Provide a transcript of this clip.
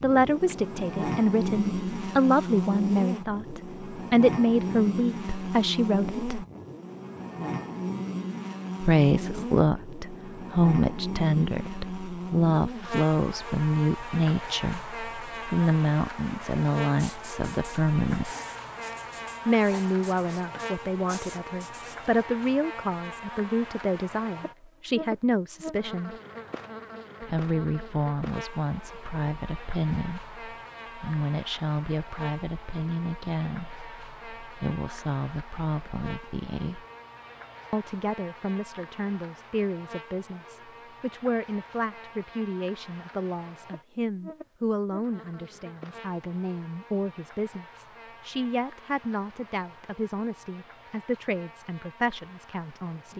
The letter was dictated and written, a lovely one, Mary thought, and it made her weep as she wrote it. Praises looked, homage tendered, love flows from mute nature, from the mountains and the lights of the firmament. Mary knew well enough what they wanted of her, but of the real cause at the root of their desire she had no suspicion. Every reform was once a private opinion, and when it shall be a private opinion again, it will solve the problem of the age. Altogether from Mr. Turnbull's theories of business, which were in flat repudiation of the laws of Him who alone understands either man or his business, she yet had not a doubt of his honesty, as the trades and professions count honesty.